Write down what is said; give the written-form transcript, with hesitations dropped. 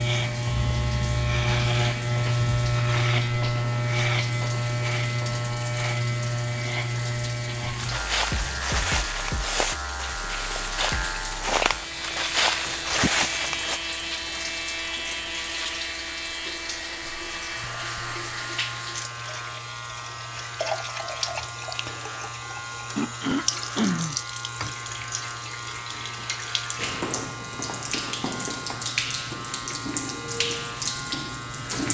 (no speech)